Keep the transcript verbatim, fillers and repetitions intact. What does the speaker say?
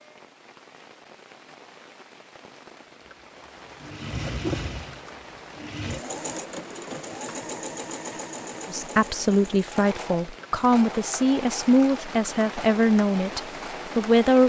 It was absolutely frightful, calm with the sea as smooth as I have ever known it. The weather